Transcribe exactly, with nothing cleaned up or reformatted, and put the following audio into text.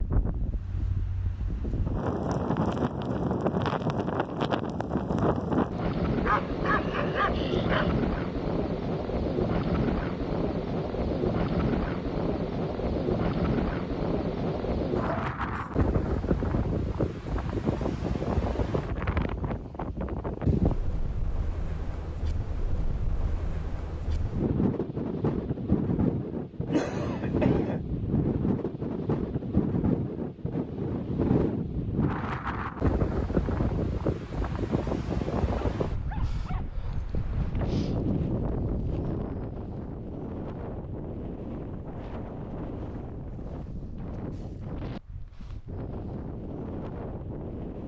(no speech)